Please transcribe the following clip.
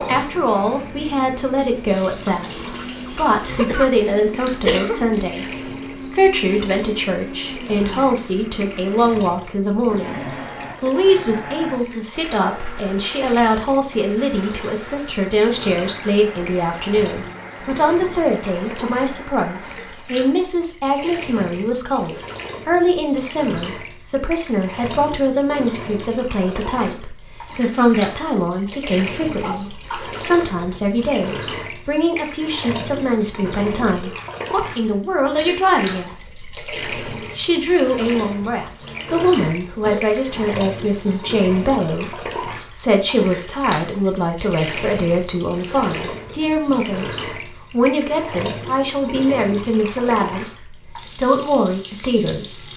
After all, we had to let it go at that. But we put in an uncomfortable Sunday. Gertrude went to church, and Halsey took a long walk in the morning. Louise was able to sit up, and she allowed Halsey and Liddy to assist her downstairs late in the afternoon. But on the third day, to my surprise, a Mrs. Agnes Murray was calling. Early in December, the prisoner had brought her the manuscript of the play to type, and from that time on he came frequently, sometimes every day, bringing a few sheets of manuscript at a time. "What in the world are you driving at?" She drew a long breath. The woman, who had registered as Mrs. Jane Bellows, said she was tired and would like to rest for a day or two on the farm. "Dear Mother, when you get this I shall be married to Mr. Ladley. Don't worry, it teeters.